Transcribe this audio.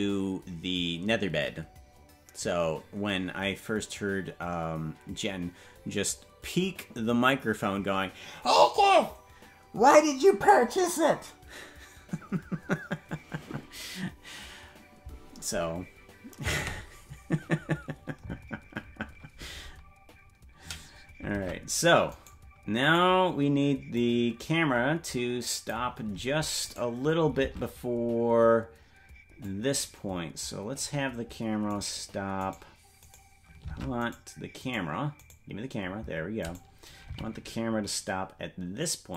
the nether bed. So when I first heard Jen just peek the microphone going, "Hey, why did you purchase it?" So alright, so now we need the camera to stop just a little bit before this point. So let's have the camera stop. I want the camera, give me the camera, there we go. I want the camera to stop at this point.